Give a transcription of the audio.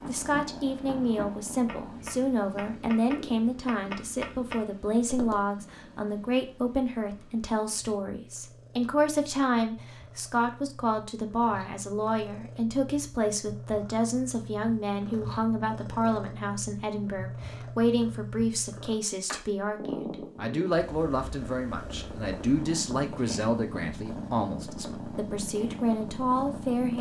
The Scotch evening meal was simple, soon over, and then came the time to sit before the blazing logs on the great open hearth and tell stories. In course of time, Scott was called to the bar as a lawyer, and took his place with the dozens of young men who hung about the Parliament House in Edinburgh, waiting for briefs of cases to be argued. I do like Lord Lufton very much, and I do dislike Griselda Grantley almost as much. The pursuit ran a tall, fair